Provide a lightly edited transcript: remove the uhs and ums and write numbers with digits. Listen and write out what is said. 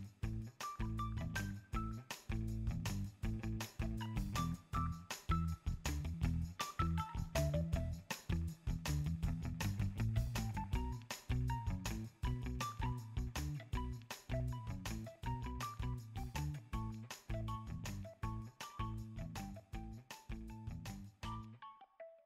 (no speech)